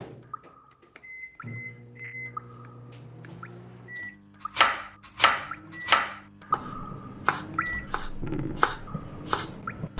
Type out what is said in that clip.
(no speech)